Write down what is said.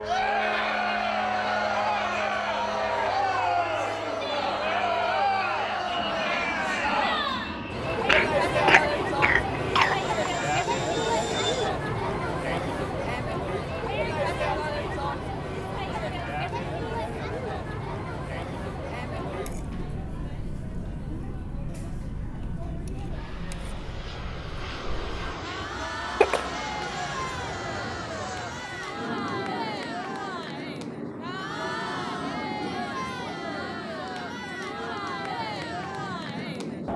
(no speech)